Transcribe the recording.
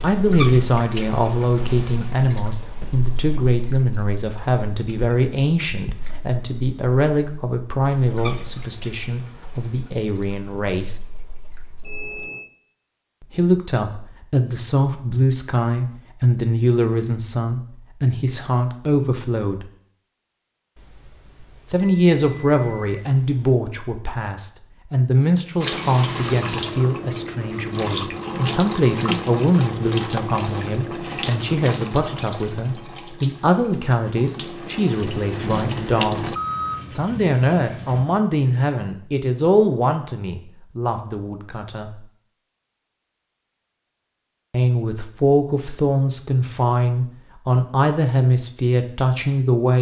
I believe this idea of locating animals in the two great luminaries of heaven to be very ancient and to be a relic of a primeval superstition of the Aryan race. He looked up at the soft blue sky and the newly risen sun, and his heart overflowed. 7 years of revelry and debauch were past, and the minstrel's heart began to feel a strange void. In some places a woman is believed to accompany him, and she has a buttercup with her. In other localities she is replaced by a dog. "Sunday on earth or Monday in heaven, it is all one to me," laughed the woodcutter. "And with fork of thorns confine on either hemisphere, touching the way